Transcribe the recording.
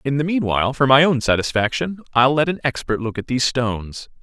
In the meanwhile, for my own satisfaction, I'll let an expert look at these stones.